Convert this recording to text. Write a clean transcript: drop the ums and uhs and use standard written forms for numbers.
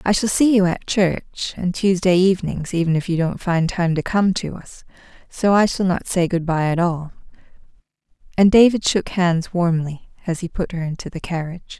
I shall see you at church, and Tuesday evenings, even if you don't find time to come to us, so I shall not say goodbye at all." And David shook hands warmly as he put her into the carriage.